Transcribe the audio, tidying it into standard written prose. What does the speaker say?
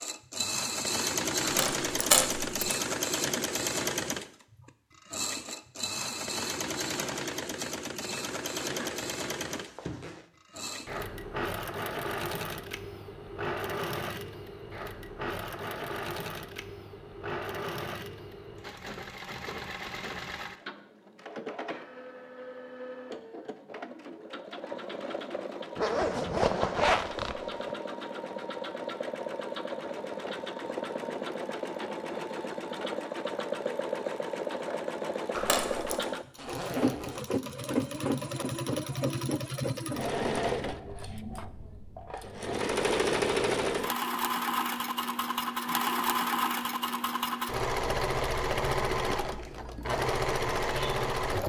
(no speech)